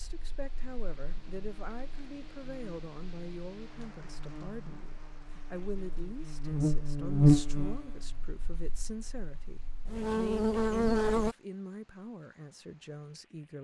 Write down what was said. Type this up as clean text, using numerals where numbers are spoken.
must expect, however, that if I can be prevailed on by your repentance to pardon you, I will at least insist on the strongest proof of its sincerity. In my power, answered Jones eagerly.